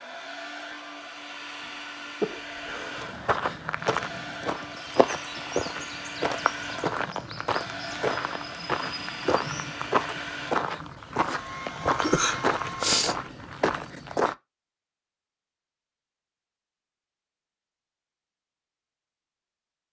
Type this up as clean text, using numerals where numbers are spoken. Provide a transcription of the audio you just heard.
(no speech)